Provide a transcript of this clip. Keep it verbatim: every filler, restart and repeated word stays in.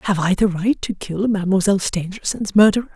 Have I the right to kill Mademoiselle Stangerson's murderer?